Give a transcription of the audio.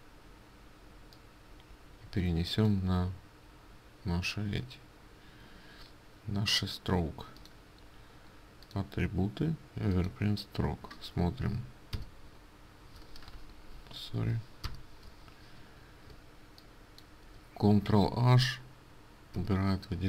Перенесем на наши stroke атрибуты, everprint stroke. Смотрим. Ctrl-H убирает выделение.